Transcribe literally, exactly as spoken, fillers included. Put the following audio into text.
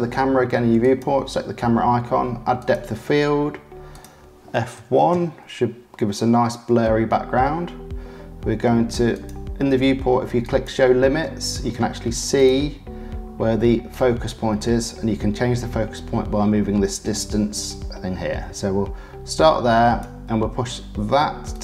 The camera, again, in your viewport, select the camera icon, add depth of field. F one should give us a nice blurry background. We're going to, in the viewport, if you click show limits, you can actually see where the focus point is, and you can change the focus point by moving this distance thing here. So we'll start there and we'll push that